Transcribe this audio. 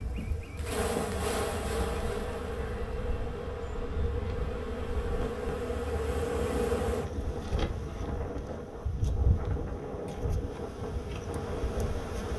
(no speech)